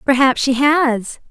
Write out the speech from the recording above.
Perhaps she has.